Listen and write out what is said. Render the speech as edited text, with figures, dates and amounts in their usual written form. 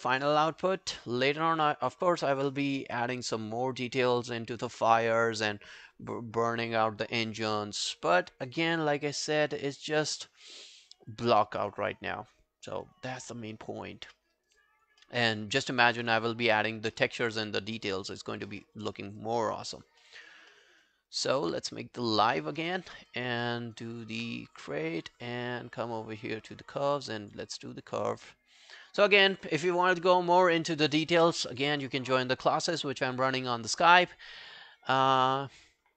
final output. Later on, of course, I will be adding some more details into the fires and burning out the engines. But again, like I said, it's just block out right now. So that's the main point. And just imagine I will be adding the textures and the details. It's going to be looking more awesome. So let's make the live again and do the create and come over here to the curves and let's do the curve. So again, if you want to go more into the details, again, you can join the classes which I'm running on the Skype.